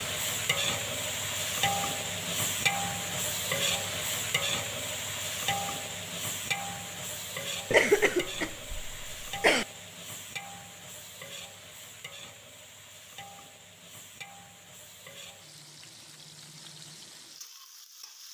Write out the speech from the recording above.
(no speech)